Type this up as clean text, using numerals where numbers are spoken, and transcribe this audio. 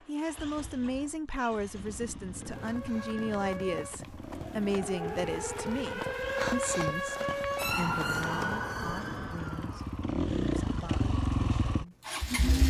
He has the most amazing powers of resistance to uncongenial ideas. Amazing, that is, to me. He sees and